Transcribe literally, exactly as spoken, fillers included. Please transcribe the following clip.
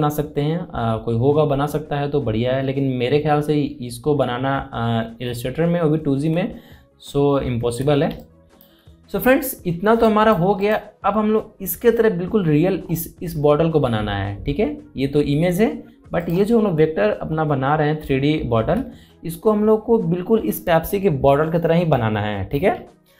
बना सकते हैं, आ, कोई होगा बना सकता है तो बढ़िया है, लेकिन मेरे ख्याल से इसको बनाना इलस्ट्रेटर में और भी टू जी में सो इम्पॉसिबल है। सो so फ्रेंड्स इतना तो हमारा हो गया। अब हम लोग इसके तरह बिल्कुल रियल इस इस बॉटल को बनाना है, ठीक है। ये तो इमेज है, बट ये जो हम लोग वेक्टर अपना बना रहे हैं थ्री डी बॉटल, इसको हम लोग को बिल्कुल इस पेप्सी के बॉटल की तरह ही बनाना है, ठीक है।